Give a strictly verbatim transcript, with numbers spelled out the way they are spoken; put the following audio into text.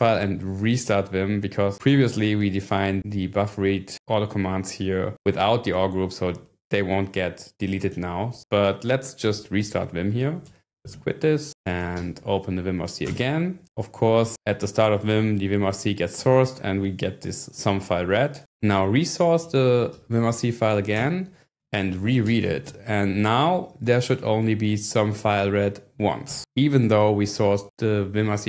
file and restart Vim, because previously we defined the buffer read auto commands here without the or group, so they won't get deleted now. But let's just restart Vim here. Let's quit this and open the vimrc again. Of course, at the start of Vim, the vimrc gets sourced and we get this sum file read. Now resource the vimrc file again and reread it. And now there should only be some file read once, even though we sourced the vimrc